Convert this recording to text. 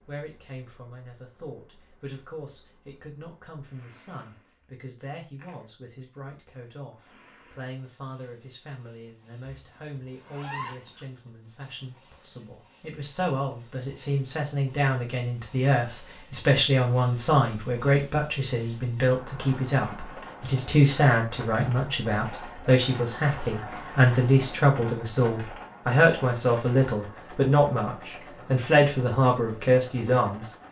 Where it came from I never thought, but of course it could not come from the sun, because there he was with his bright coat off, playing the father of his family in the most homely old English gentleman fashion possible. It was so old that it seemed settling down again into the earth, especially on one side where great buttresses had been built to keep it up. It is too sad to write much about, though she was happy, and the least troubled of us all. I hurt myself a little, but not much, and fled for the harbour of Kirsty's arms.